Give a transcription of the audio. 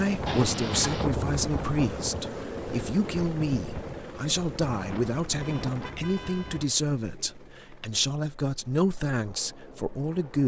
I was still sacrificing a priest. If you kill me, I shall die without having done anything to deserve it, and shall have got no thanks for all the good